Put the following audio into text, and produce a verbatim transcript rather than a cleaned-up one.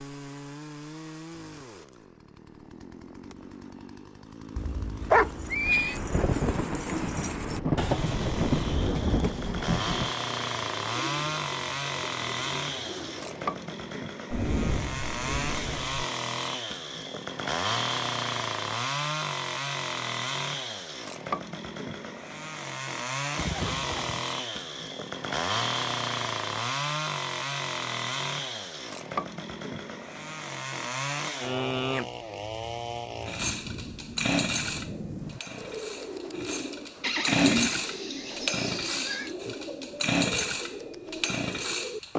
(no speech)